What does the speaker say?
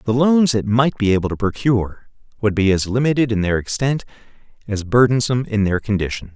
The loans it might be able to procure would be as limited in their extent as burdensome in their condition.